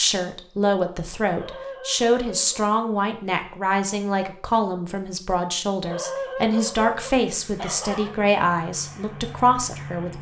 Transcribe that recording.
shirt, low at the throat, showed his strong white neck rising like a column from his broad shoulders, and his dark face with the steady gray eyes looked across at her with